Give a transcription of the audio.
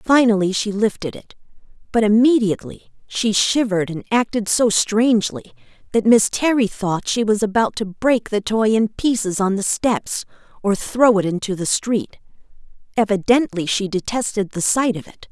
Finally, she lifted it. But immediately, she shivered and acted so strangely that Miss Terry thought she was about to break the toy in pieces on the steps or throw it into the street. Evidently, she detested the sight of it.